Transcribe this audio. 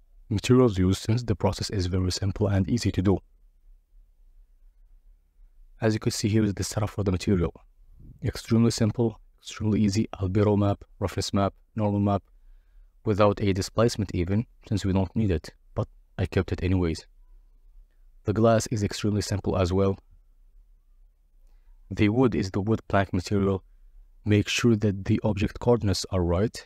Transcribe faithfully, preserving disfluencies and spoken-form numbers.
materials used, since the process is very simple and easy to do. As you can see, here is the setup for the material. Extremely simple, extremely easy. Albedo map, roughness map, normal map, without a displacement even, since we don't need it, but I kept it anyways. The glass is extremely simple as well. The wood is the wood plank material. Make sure that the object coordinates are right.